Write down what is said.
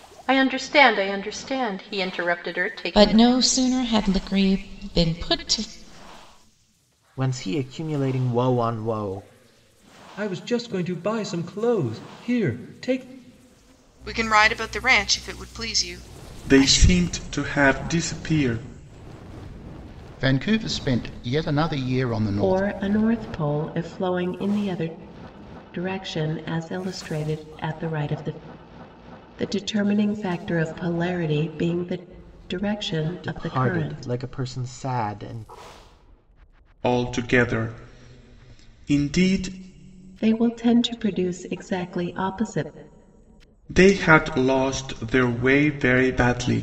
"I understand, I understand," he interrupted her, taking But no sooner had Legree been put to... Whence he accumulating woe on woe. "I was just going to buy some clothes. Here, take..." "We can ride about the ranch if it would please you." They seemed to have disappeared. Vancouver spent yet another year on the north. Or a north pole if flowing in the other direction, as illustrated at the right of the determining factor of polarity being the direction of the current. Like a person sad and... Altogether. Indeed, they will tend to produce exactly opposite. They had lost their way very badly.